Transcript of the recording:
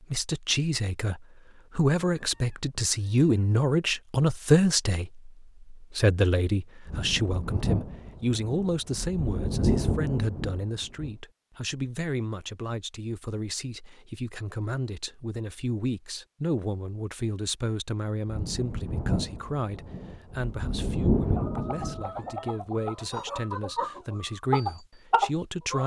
Mr. Cheesacre, whoever expected to see you in Norwich on a Thursday?" said the lady as she welcomed him, using almost the same words as his friend had done in the street. "I should be very much obliged to you for the receipt if you can command it within a few weeks. No woman would feel disposed to marry a man simply because he cried, and perhaps few women would be less likely to give way to such tenderness than Mrs. Greenow. She ought to try